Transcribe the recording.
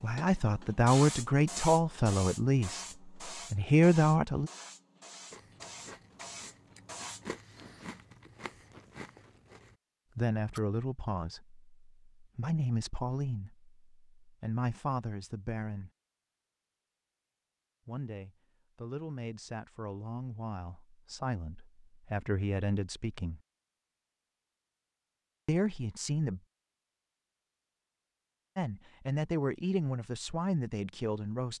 Why, I thought that thou wert a great tall fellow at least, and here thou art a... Then, after a little pause, my name is Pauline, and my father is the Baron. One day, the little maid sat for a long while, silent, after he had ended speaking. There he had seen the men, and that they were eating one of the swine that they had killed and roasted.